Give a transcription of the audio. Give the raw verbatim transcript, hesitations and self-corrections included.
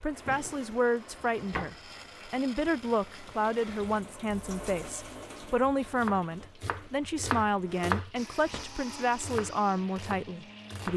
Prince Vasili's words frightened her. An embittered look clouded her once handsome face, but only for a moment. Then she smiled again and clutched Prince Vasili's arm more tightly.